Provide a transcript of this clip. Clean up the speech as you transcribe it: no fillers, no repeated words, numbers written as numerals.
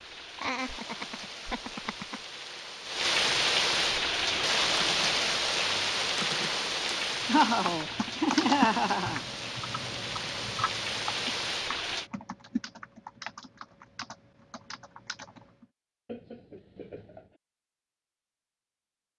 Oh.